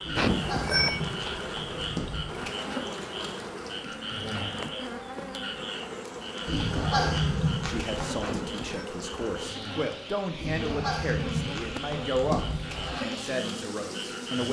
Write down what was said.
She had someone to check his course. Well, don't handle it carelessly. It might go up. And sadness arose.